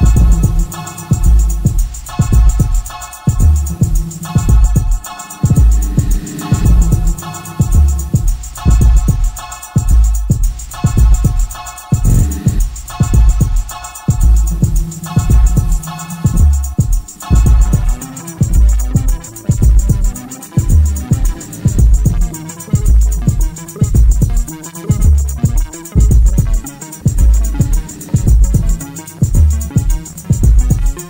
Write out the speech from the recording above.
(no speech)